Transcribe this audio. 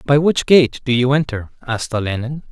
"By which gate do you enter?" asked Olenin.